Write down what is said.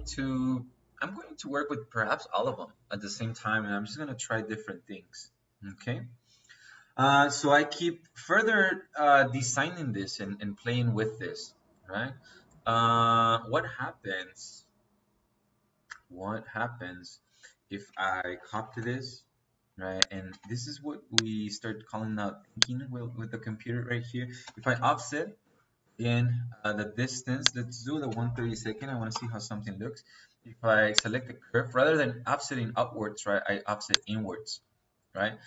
to work with perhaps all of them at the same time, and I'm just going to try different things. Okay. So I keep further designing this and playing with this, right? What happens if I copy this, right? And this is what we start calling out thinking with the computer right here. If I offset in the distance, let's do the 1/32. I want to see how something looks. If I select the curve, rather than offsetting upwards, right, I offset inwards, right?